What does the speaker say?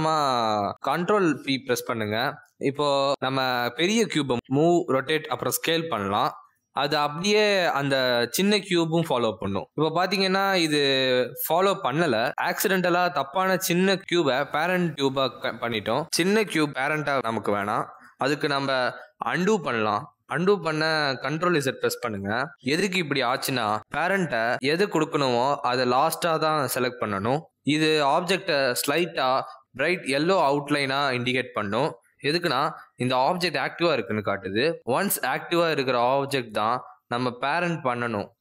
Ctrl P press பண்ணுங்க. இப்போ நம்ம பெரிய கியூபை மூவ் ரொட்டேட் அப்புறம் ஸ்கேல் பண்ணலாம். அது அப்படியே அந்த சின்ன கியூபும் ஃபாலோ பண்ணும். இப்போ பாத்தீங்கன்னா இது ஃபாலோ பண்ணல, ஆக்சிடென்டலா தப்பான சின்ன கியூபை பேரண்ட் கியூபா பண்ணிட்டோம். சின்ன கியூப் பேரண்டா நமக்கு வேணாம். அதுக்கு நம்ம அன்டூ பண்ணலாம். அன்டூ பண்ண Ctrl Z பிரஸ் பண்ணுங்க. எதுக்கு இப்படி ஆச்சுன்னா பேரண்ட்டை எது கொடுக்கணுமோ அதை லாஸ்டா தான் செலக்ட் பண்ணணும். இது ஆப்ஜெக்டை ஸ்லைட்டா பிரைட் எல்லோ அவுட்லைனா இண்டிகேட் பண்ணும். எதுக்குன்னா இந்த ஆப்ஜெக்ட் ஆக்டிவா இருக்குன்னு காட்டுது. ஒன்ஸ் ஆக்டிவா இருக்கிற ஆப்ஜெக்ட் தான் நம்ம பேரண்ட் பண்ணணும்.